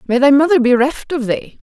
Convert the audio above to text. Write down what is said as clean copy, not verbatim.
May thy mother be reft of thee.